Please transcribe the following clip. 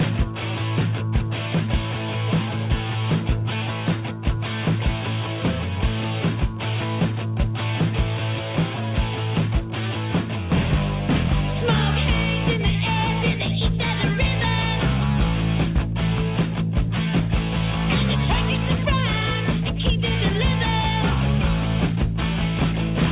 (no speech)